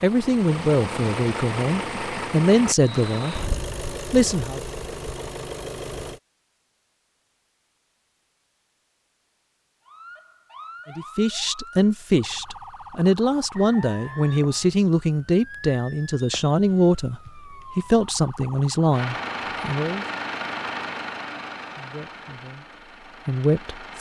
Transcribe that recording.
Everything went well for a week or more, and then said the wife, "Listen, husband. And he fished and fished, and at last one day, when he was sitting looking deep down into the shining water, he felt something on his line, and wept